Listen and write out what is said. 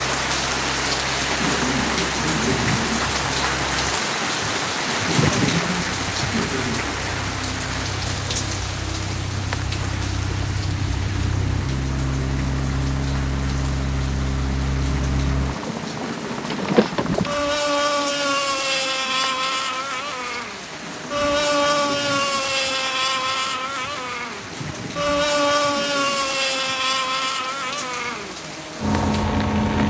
(no speech)